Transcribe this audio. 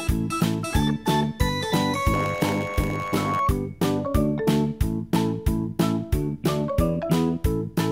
(no speech)